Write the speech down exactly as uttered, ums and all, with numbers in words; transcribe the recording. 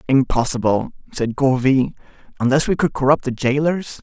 "Impossible," said Gourville, "unless we could corrupt the jailers."